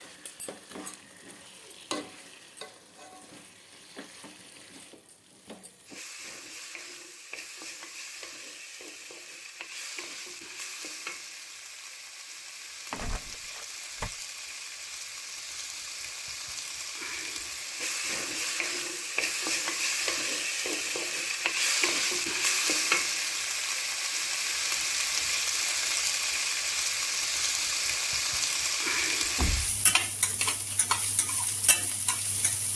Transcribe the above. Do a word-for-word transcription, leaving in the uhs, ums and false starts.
(no speech)